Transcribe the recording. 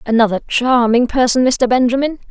Another charming person, Mr. Benjamin.